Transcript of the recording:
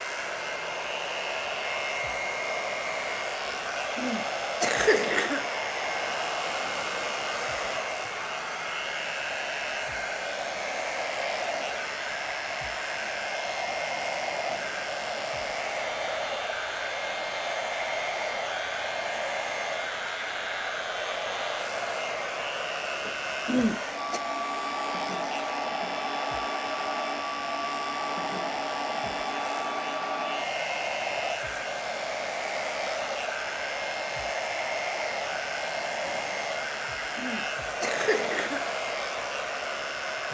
Mm.